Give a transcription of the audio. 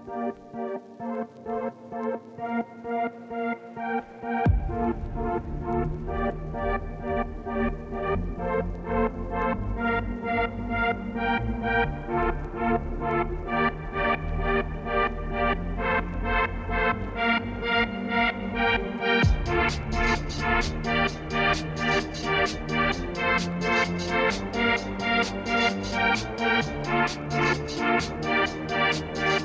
(no speech)